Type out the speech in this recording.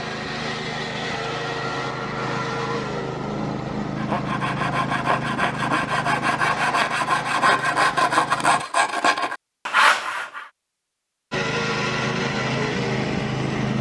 (no speech)